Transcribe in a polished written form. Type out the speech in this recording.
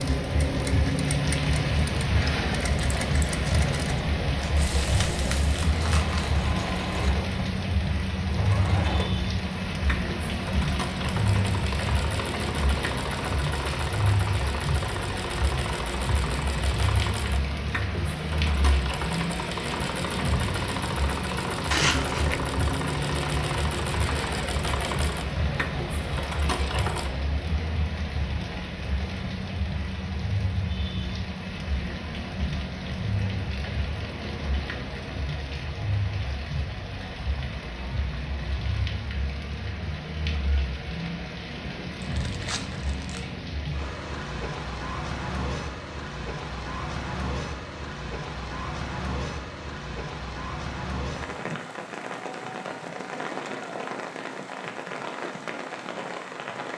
(no speech)